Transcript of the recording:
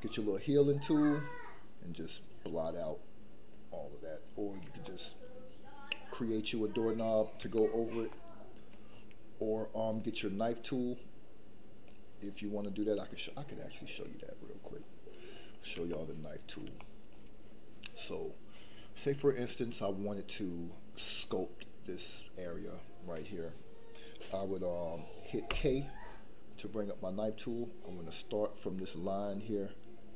Get your little healing tool and just blot out all of that. Or you can just create you a doorknob to go over it. Or get your knife tool. If you want to do that, I could actually show you that real quick. Show y'all the knife tool. So, say for instance, I wanted to sculpt this area right here. I would hit K to bring up my knife tool. I'm going to start from this line here